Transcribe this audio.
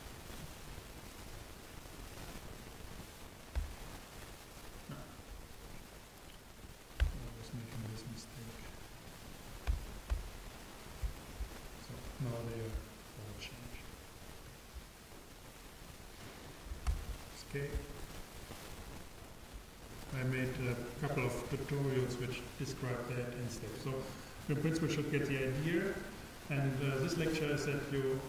Now they are all changed. Escape. I made a couple of tutorials which describe that in steps. So in principle you should get the idea, and this lecture is that you